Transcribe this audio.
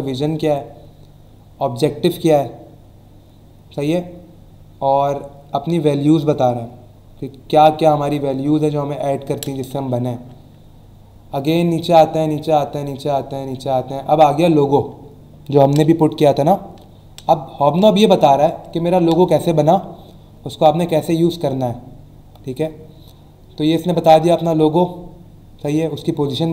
Vision क्या है, objective क्या है, सही है, और अपनी वैल्यूज़ बता रहा है कि क्या क्या हमारी वैल्यूज़ है जो हमें ऐड करती हैं जिससे हम बने। अगेन नीचे आते हैं। अब आ गया लोगो जो हमने भी पुट किया था ना। अब हॉबनॉब ये बता रहा है कि मेरा लोगो कैसे बना, उसको आपने कैसे यूज़ करना है, ठीक है। तो ये इसने बता दिया अपना लोगो, सही है, उसकी पोजीशन